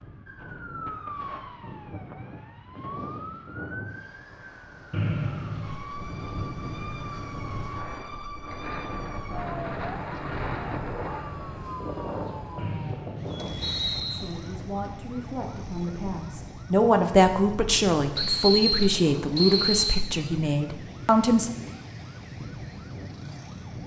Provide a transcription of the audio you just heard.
Want to reflect upon the past. No one of that group but Shirley could fully appreciate the ludicrous picture he made. Found himself